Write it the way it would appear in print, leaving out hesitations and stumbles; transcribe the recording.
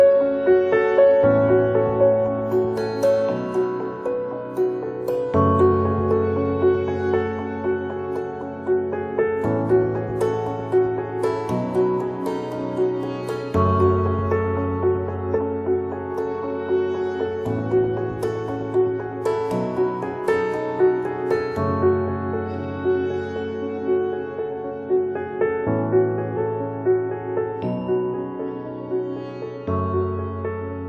(no speech)